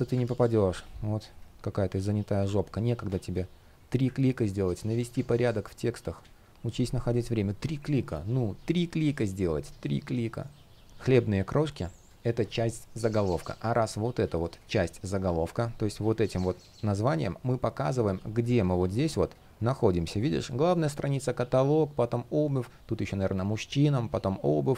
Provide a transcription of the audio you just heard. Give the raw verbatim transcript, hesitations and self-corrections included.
ты не попадешь. Вот какая-то занятая жопка. Некогда тебе три клика сделать, навести порядок в текстах. Учись находить время. Три клика. Ну, три клика сделать. Три клика. Хлебные крошки — это часть заголовка. А раз вот это вот часть заголовка, то есть вот этим вот названием мы показываем, где мы вот здесь вот находимся. Видишь? Главная страница — каталог, потом обувь. Тут еще, наверное, мужчинам, потом обувь,